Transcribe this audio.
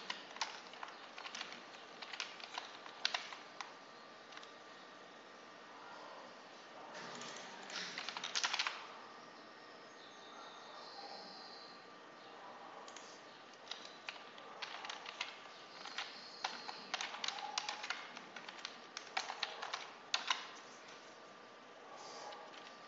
(no speech)